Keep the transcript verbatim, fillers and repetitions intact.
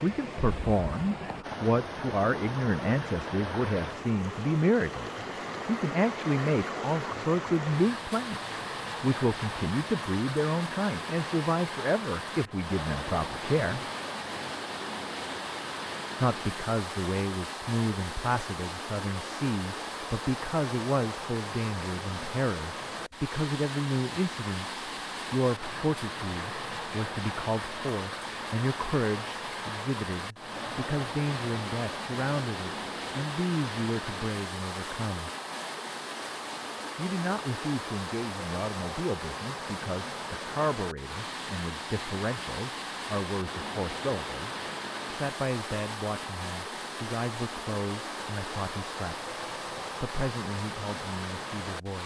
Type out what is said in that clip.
We can perform what to our ignorant ancestors would have seemed to be miracles. We can actually make all sorts of new plants, which will continue to breed their own kind and survive forever if we give them proper care. Not because the way was smooth and placid as the southern sea, but because it was full of dangers and terror. Because at every new incident, your fortitude was to be called forth, and your courage exhibited, because danger and death surrounded it, and these you were to brave and overcome. You did not refuse to engage in the automobile business because the carburetor and the differential are words of four syllables. I sat by his bed watching him. His eyes were closed, and I thought he slept. But presently he called to me in a feeble voice.